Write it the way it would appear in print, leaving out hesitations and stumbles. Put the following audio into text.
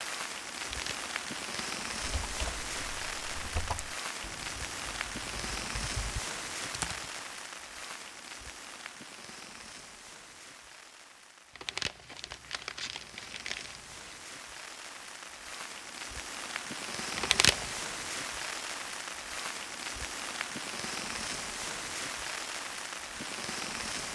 (no speech)